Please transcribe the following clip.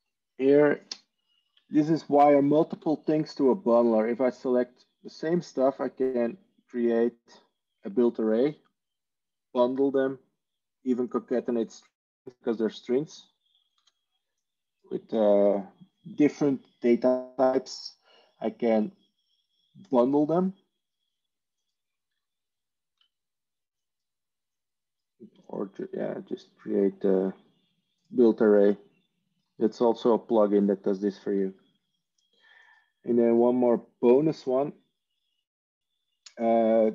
here, this is wire multiple things to a bundler. If I select the same stuff, I can create a build array, bundle them, even concatenate strings because they're strings with different data types. I can bundle them or just create a build array. It's also a plugin that does this for you. And then one more bonus one.